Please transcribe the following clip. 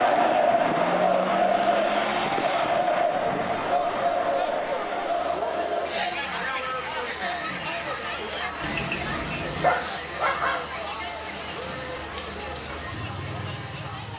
(no speech)